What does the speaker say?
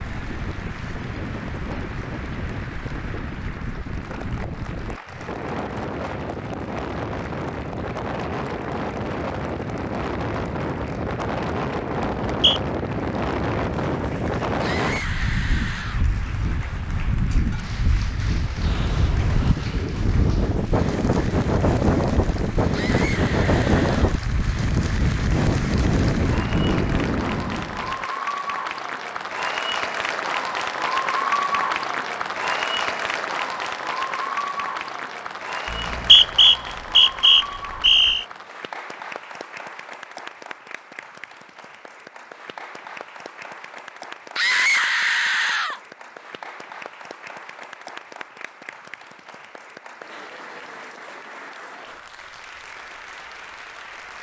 (no speech)